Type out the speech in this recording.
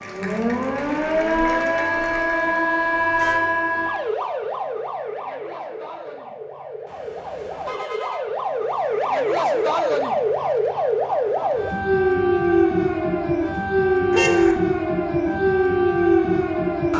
(no speech)